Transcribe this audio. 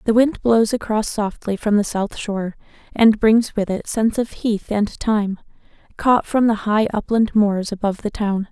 The wind blows across softly from the south shore, and brings with it scents of heath and thyme, caught from the high upland moors above the town.